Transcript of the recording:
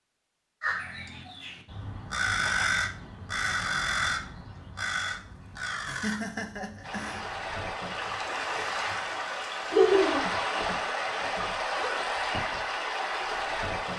(no speech)